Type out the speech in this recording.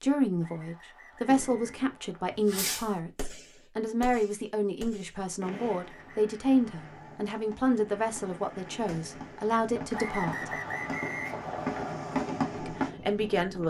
During the voyage, the vessel was captured by English pirates, and as Mary was the only English person on board, they detained her, and having plundered the vessel of what they chose, allowed it to depart. And began to look